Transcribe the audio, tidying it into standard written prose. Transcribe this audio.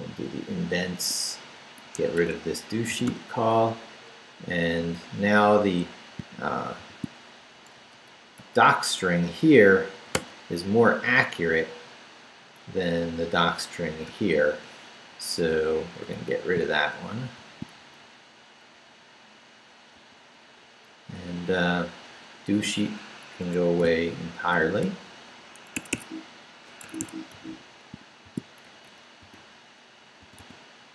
do the indents, get rid of this do sheet call, and now the doc string here is more accurate than the doc string here. So we're going to get rid of that one. And do sheet can go away entirely.